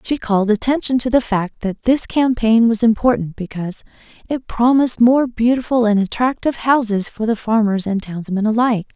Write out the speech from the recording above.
She called attention to the fact that this campaign was important because it promised more beautiful and attractive houses for the farmers and townsmen alike.